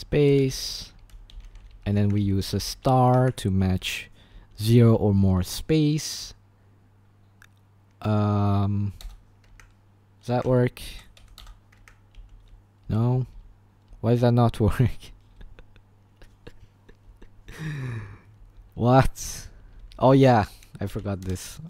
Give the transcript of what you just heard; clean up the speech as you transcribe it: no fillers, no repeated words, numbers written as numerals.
space, and then we use a star to match 0 or more space. Does that work? No? Why does that not work? What? Oh yeah, I forgot this.